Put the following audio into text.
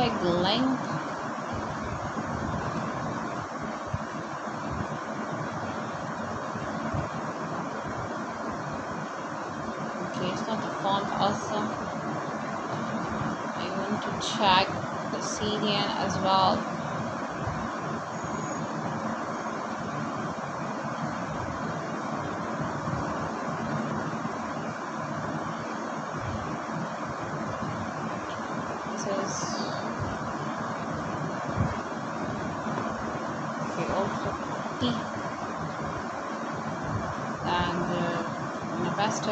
leg length. Okay, it's not the font also. I want to check the CDN as well. Also T and Navesta